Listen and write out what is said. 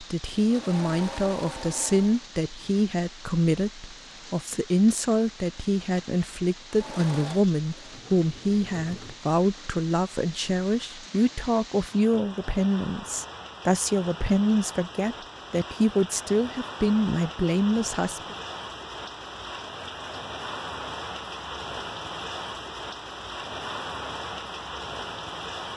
Did he remind her of the sin that he had committed, of the insult that he had inflicted on the woman whom he had vowed to love and cherish? You talk of your repentance. Does your repentance forget that he would still have been my blameless husband?